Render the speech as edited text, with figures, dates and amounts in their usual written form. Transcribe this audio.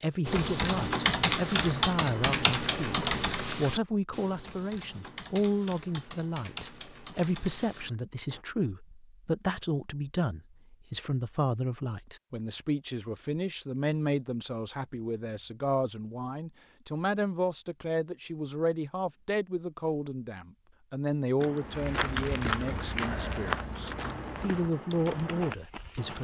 every hint of light, every desire after the truth, whatever we call aspiration, all longing for the light, every perception that this is true, that ought to be done, is from the Father of light. When the speeches were finished, the men made themselves happy with their cigars and wine, till Madame Voss declared that she was already half dead with the cold and damp, and then they all returned to the inn in excellent spirits. The feeling of law and order is from